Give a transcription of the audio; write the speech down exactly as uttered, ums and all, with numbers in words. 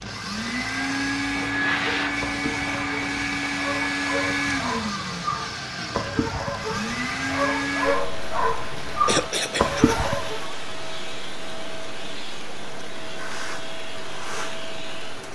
(no speech)